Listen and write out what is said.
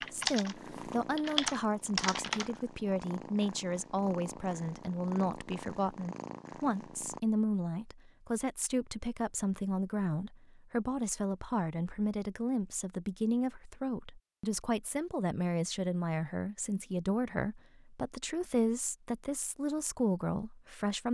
Still, though unknown to hearts intoxicated with purity, nature is always present and will not be forgotten. Once, in the moonlight, Cosette stooped to pick up something on the ground. Her bodice fell apart and permitted a glimpse of the beginning of her throat. It was quite simple that Marius should admire her, since he adored her, but the truth is that this little schoolgirl, fresh from